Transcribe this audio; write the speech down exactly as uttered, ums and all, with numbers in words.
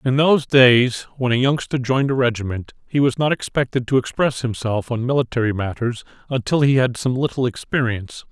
In those days, when a youngster joined a regiment, he was not expected to express himself on military matters until he had some little experience.